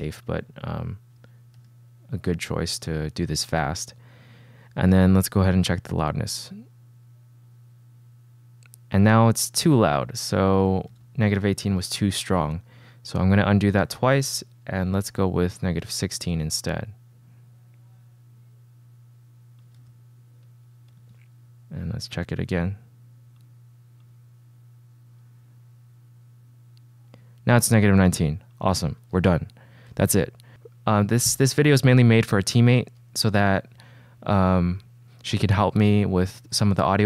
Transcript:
safe, but a good choice to do this fast. And then let's go ahead and check the loudness. And now it's too loud, so -18 was too strong. So I'm going to undo that twice, and let's go with -16 instead. And let's check it again. Now it's -19. Awesome, we're done. That's it. This video is mainly made for a teammate so that she can help me with some of the audio